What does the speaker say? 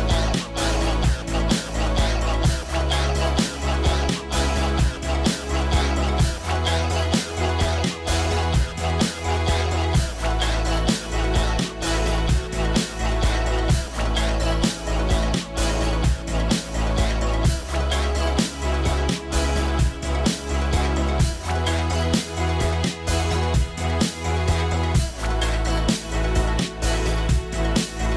(no speech)